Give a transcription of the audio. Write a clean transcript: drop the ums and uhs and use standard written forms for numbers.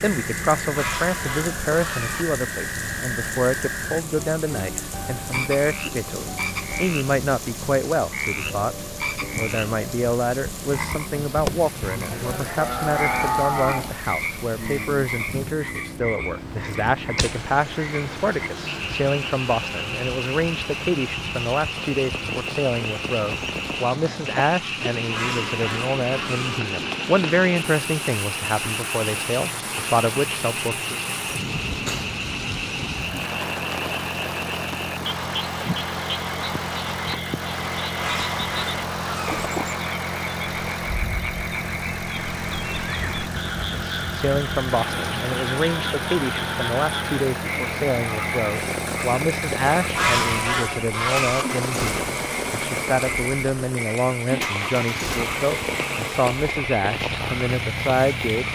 Then we could cross over to France to visit Paris and a few other places, and before I could pull go down to Nice, and from there to Italy. Amy might not be quite well, Katie thought, or there might be a ladder with something about Walter in it, or perhaps matters had gone wrong at the house, where paperers and painters were still at work. Mrs. Ashe had taken passage in Spartacus, sailing from Boston, and it was arranged that Katie should spend the last 2 days before sailing with Rose, while Mrs. Ashe and Amy visited an old aunt in Hingham. One very interesting thing was to happen before they sailed, the thought of which felt both true. Sailing from Boston, and it was arranged that Katie should spend the last 2 days before sailing with Rose, while Mrs. Ashe and Amy visited an old aunt in Hingham. She sat at the window mending a long rent in Johnny's school coat, and saw Mrs. Ashe come in at the side gate